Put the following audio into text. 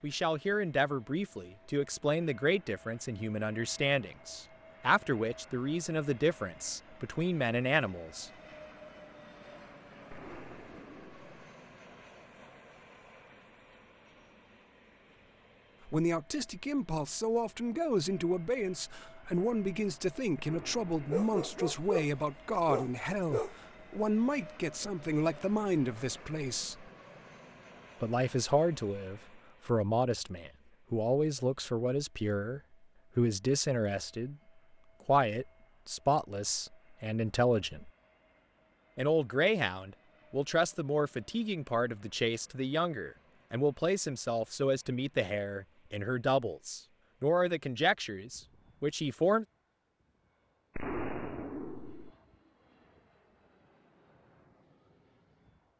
We shall here endeavor briefly to explain the great difference in human understandings, after which the reason of the difference between men and animals. When the artistic impulse so often goes into abeyance, and one begins to think in a troubled, monstrous way about God and hell, one might get something like the mind of this place. But life is hard to live for a modest man, who always looks for what is pure, who is disinterested, quiet, spotless, and intelligent. An old greyhound will trust the more fatiguing part of the chase to the younger, and will place himself so as to meet the hare in her doubles. Nor are the conjectures which he formed